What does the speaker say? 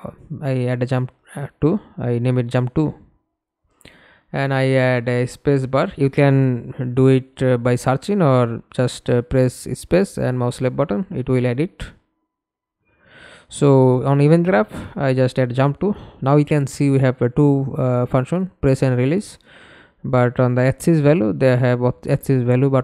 I add a jump to, I name it jump 2, and I add a space bar. You can do it by searching or just press space and mouse left button, it will add it. So on event graph I just add jump 2. Now you can see we have two function, press and release, but on the axis value they have axis value but